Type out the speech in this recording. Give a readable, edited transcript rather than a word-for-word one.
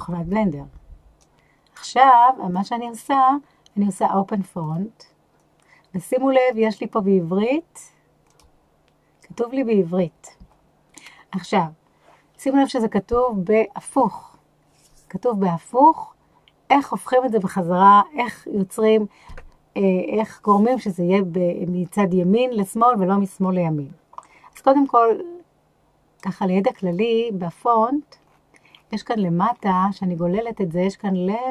חומת בלנדר. עכשיו, מה שאני עושה, אני עושה open font, ושימו לב, יש לי פה בעברית, כתוב לי בעברית. עכשיו, שימו לב שזה כתוב בהפוך. כתוב בהפוך, איך הופכים את זה בחזרה, איך יוצרים, איך גורמים שזה יהיה מצד ימין לשמאל ולא משמאל לימין. אז קודם כל, ככה לידע כללי, בפונט, יש כאן למטה, שאני גוללת את זה, יש כאן לב